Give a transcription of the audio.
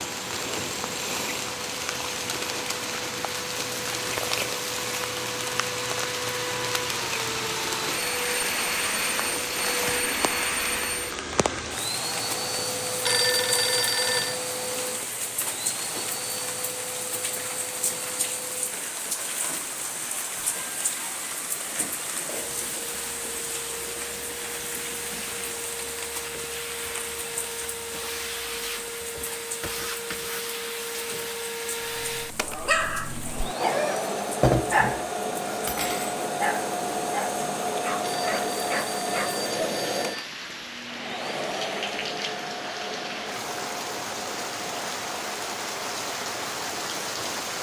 (no speech)